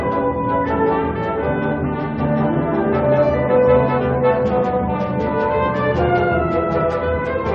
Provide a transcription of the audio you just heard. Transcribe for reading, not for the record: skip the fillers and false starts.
(no speech)